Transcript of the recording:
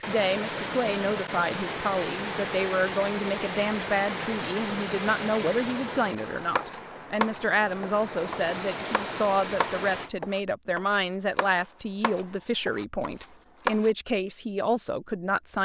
Today, Mr. Quay notified his colleagues that they were going to make a damned bad treaty, and he did not know whether he would sign it or not. And Mr. Adams also said that he saw that the rest had made up their minds at last to yield the fishery point, in which case he also could not sign